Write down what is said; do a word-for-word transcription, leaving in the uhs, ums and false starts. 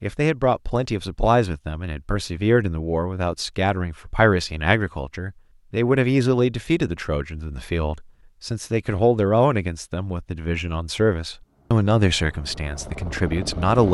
If they had brought plenty of supplies with them and had persevered in the war without scattering for piracy and agriculture, they would have easily defeated the Trojans in the field, since they could hold their own against them with the division on service. Another circumstance that contributes not a